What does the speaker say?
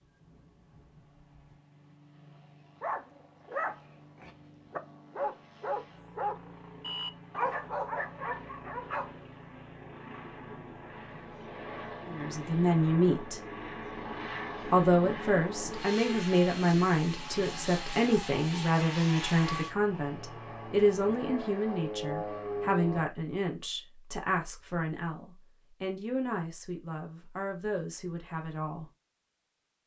Of the men you meet. Although at first I may have made up my mind to accept anything rather than return to the convent, it is only in human nature, having got an inch, to ask for an ell, and you and I, sweet love, are of those who would have it all.